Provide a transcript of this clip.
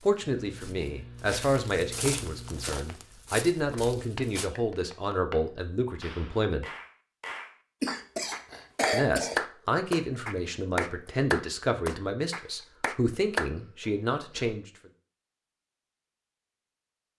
Fortunately for me, as far as my education was concerned, I did not long continue to hold this honorable and lucrative employment. Next, I gave information of my pretended discovery to my mistress, who, thinking she had not changed for